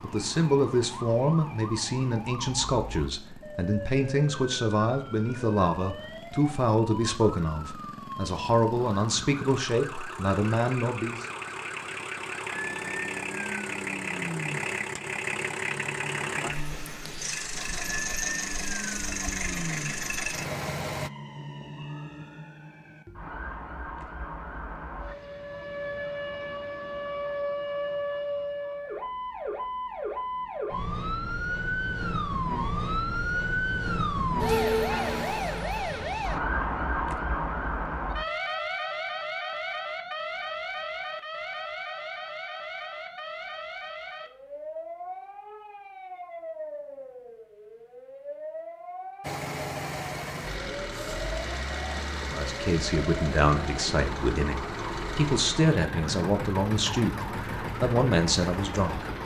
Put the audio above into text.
but the symbol of this form may be seen in ancient sculptures and in paintings which survived beneath the lava, too foul to be spoken of, as a horrible and unspeakable shape, neither man nor beast. Casey had written down at each site within it. People stared at me as I walked along the street. That one man said I was drunk.